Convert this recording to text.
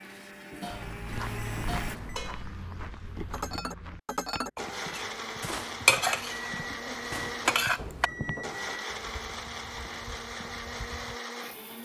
(no speech)